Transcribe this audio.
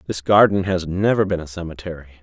This garden has never been a cemetery.